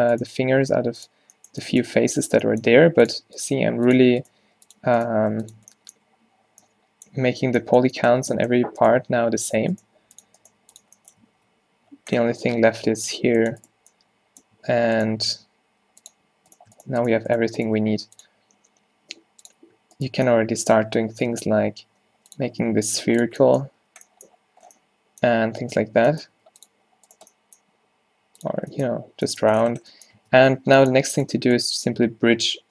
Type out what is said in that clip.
the fingers out of the few faces that were there, but you see I'm really making the poly counts on every part now the same. The only thing left is here, and now we have everything we need. You can already start doing things like making this spherical and things like that, or just round. And now the next thing to do is simply bridge